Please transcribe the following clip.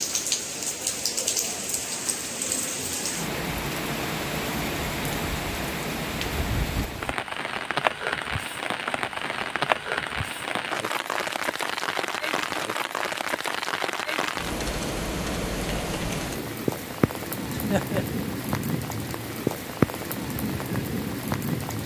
(no speech)